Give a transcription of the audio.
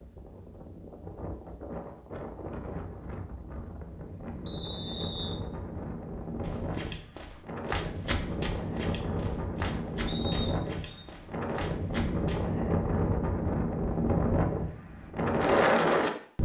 (no speech)